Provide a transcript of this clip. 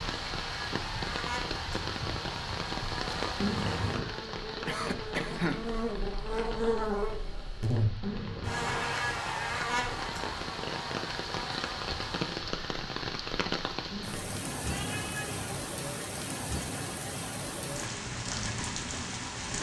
(no speech)